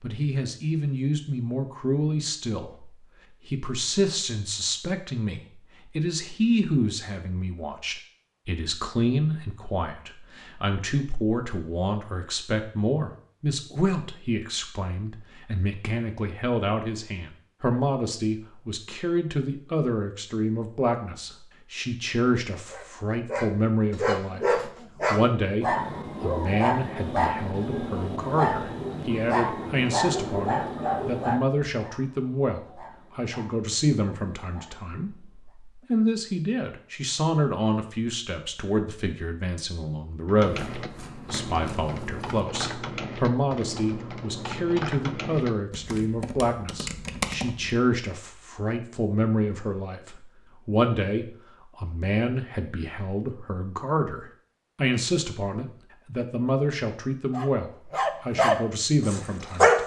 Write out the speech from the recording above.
but he has even used me more cruelly still. He persists in suspecting me. It is he who's having me watched. It is clean and quiet. I'm too poor to want or expect more. Miss Gwilt, he exclaimed, and mechanically held out his hand. Her modesty was carried to the other extreme of blackness. She cherished a frightful memory of her life. One day, a man had beheld her garter. He added, I insist upon it, that the mother shall treat them well. I shall go to see them from time to time. And this he did. She sauntered on a few steps toward the figure advancing along the road. The spy followed her close. Her modesty was carried to the other extreme of blackness. She cherished a frightful memory of her life. One day, a man had beheld her garter. I insist upon it, that the mother shall treat them well. I shall go to see them from time to time.